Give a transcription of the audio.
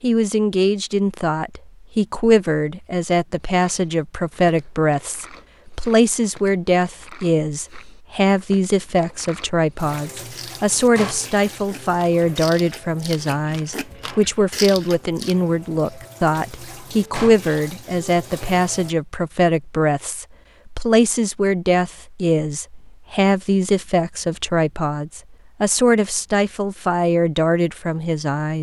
He was engaged in thought. He quivered as at the passage of prophetic breaths. Places where death is have these effects of tripods. A sort of stifled fire darted from his eyes, which were filled with an inward look, thought. He quivered as at the passage of prophetic breaths. Places where death is have these effects of tripods. A sort of stifled fire darted from his eyes,